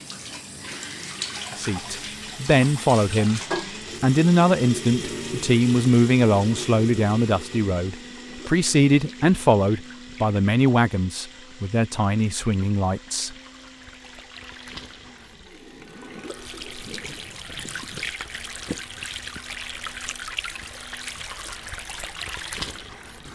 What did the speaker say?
feet. Ben followed him, and in another instant the team was moving along slowly down the dusty road, preceded and followed by the many wagons with their tiny swinging lights.